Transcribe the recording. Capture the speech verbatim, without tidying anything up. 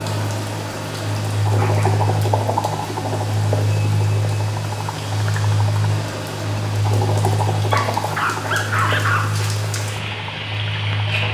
(no speech)